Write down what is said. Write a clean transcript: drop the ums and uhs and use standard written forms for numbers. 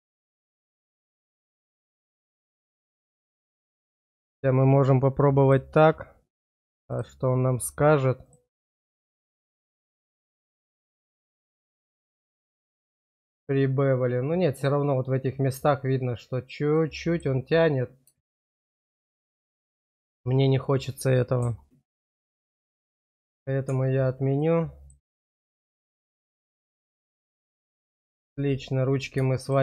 Мы можем попробовать так. Что он нам скажет? При Бевеле. Ну нет, все равно вот в этих местах видно, что чуть-чуть он тянет. Мне не хочется этого. Поэтому я отменю. Отлично, ручки мы свалили.